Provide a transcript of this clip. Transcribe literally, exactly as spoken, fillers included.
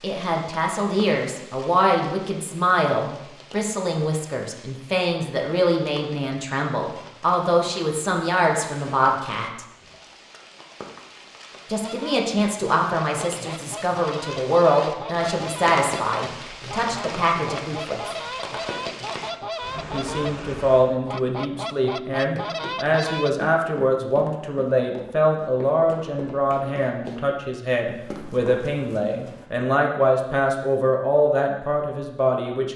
It had tasseled ears, a wide, wicked smile, bristling whiskers, and fangs that really made Nan tremble, although she was some yards from the bobcat. Just give me a chance to offer my sister's discovery to the world, and I shall be satisfied. Touch the package of leaflets. He seemed to fall into a deep sleep, and, as he was afterwards wont to relate, felt a large and broad hand touch his head where the pain lay, and likewise pass over all that part of his body which